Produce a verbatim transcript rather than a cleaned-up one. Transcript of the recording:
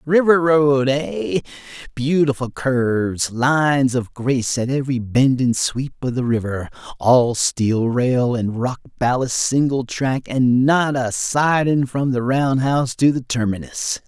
River road, eh? Beautiful curves, lines of grace at every bend and sweep of the river. All steel rail and rock ballast single track, and not a siding from the roundhouse to the terminus.